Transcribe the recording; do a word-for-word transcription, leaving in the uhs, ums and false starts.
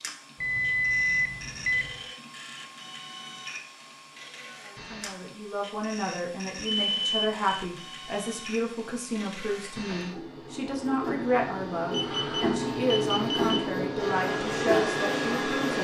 I know that you love one another and that you make each other happy, as this beautiful casino proves to me. She does not regret our love, and she is, on the contrary, delighted to show us that she approves